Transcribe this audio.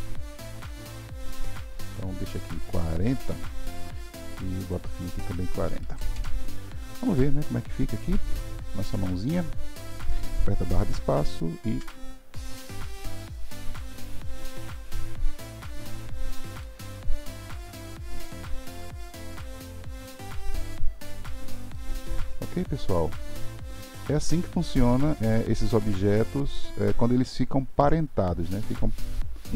Então deixa aqui 40 e bota aqui também 40. Vamos ver, né, como é que fica aqui. Nossa mãozinha, aperta a barra de espaço e ok, pessoal? É assim que funciona esses objetos quando eles ficam parentados, né? Ficam